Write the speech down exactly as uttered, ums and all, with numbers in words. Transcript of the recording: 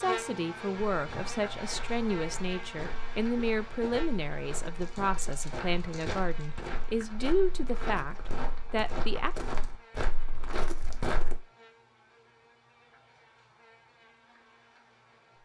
necessity for work of such a strenuous nature in the mere preliminaries of the process of planting a garden is due to the fact that the act